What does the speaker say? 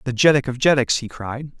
"The Jeddak of Jeddaks," he cried.